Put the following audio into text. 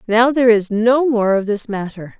Now there is no more of this matter.